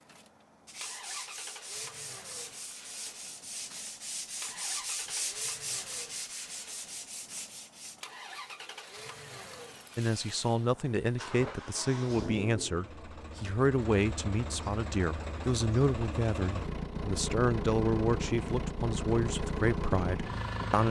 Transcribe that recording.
And as he saw nothing to indicate that the signal would be answered, he hurried away to meet Spotted Deer. It was a notable gathering, and the stern Delaware war chief looked upon his warriors with great pride, and found